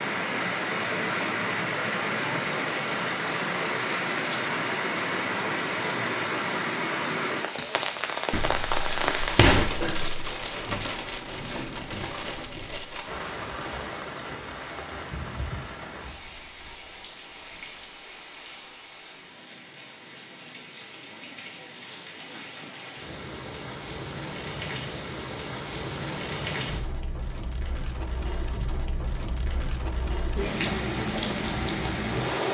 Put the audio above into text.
(no speech)